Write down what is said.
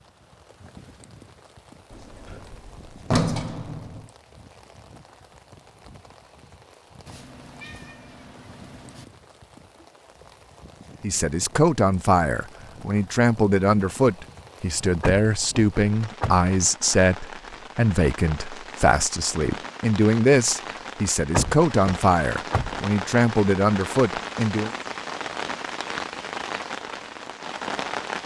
He set his coat on fire when he trampled it underfoot. He stood there, stooping, eyes set and vacant, fast asleep. In doing this, he set his coat on fire when he trampled it underfoot.